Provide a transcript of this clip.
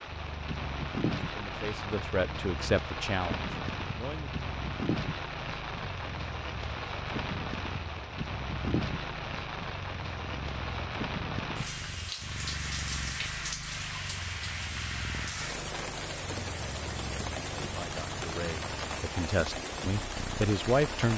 in the face of the threat to accept the challenge. By Dr. Ray, the contestant, that his wife turned